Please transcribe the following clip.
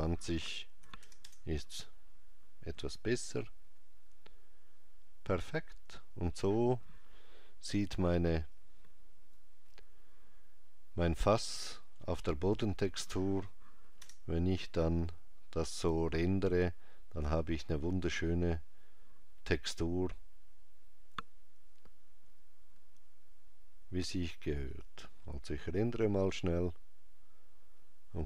20 ist etwas besser. Perfekt. Und so sieht mein Fass auf der Bodentextur, wenn ich dann das so rendere, dann habe ich eine wunderschöne Textur, wie sich gehört. Also ich rendere mal schnell.